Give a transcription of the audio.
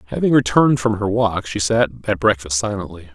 Having returned from her walk, she sat at breakfast silently.